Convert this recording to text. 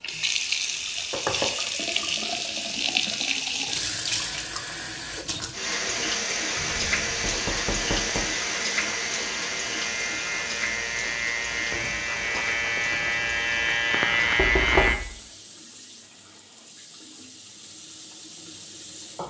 (no speech)